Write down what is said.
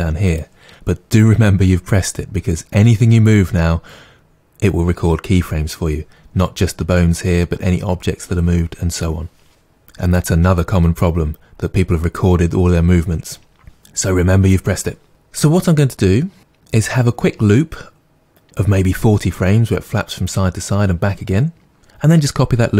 down here. But do remember you've pressed it, because anything you move now, it will record keyframes for you. Not just the bones here, but any objects that are moved and so on. And that's another common problem, that people have recorded all their movements. So remember you've pressed it. So what I'm going to do is have a quick loop of maybe 40 frames where it flaps from side to side and back again, and then just copy that loop